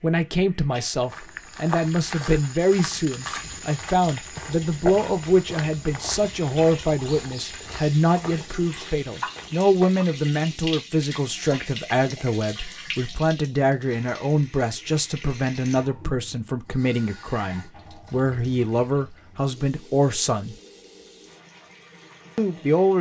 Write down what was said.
When I came to myself, and that must have been very soon, I found that the blow of which I had been such a horrified witness had not yet proved fatal. No woman of the mental or physical strength of Agatha Webb would plant a dagger in her own breast just to prevent another person from committing a crime, were he lover, husband, or son. The old